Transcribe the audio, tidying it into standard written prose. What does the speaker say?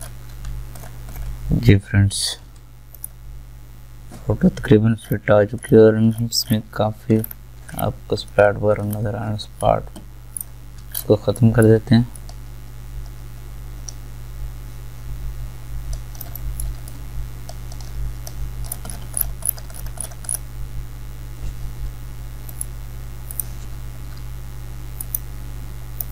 जी friends, photo तकरीबन fit आ चुकी है और इसमें काफ़ी आपको स्पार्ट वगैरह नज़र आ रहा है। स्पार्ट को ख़त्म कर देते हैं।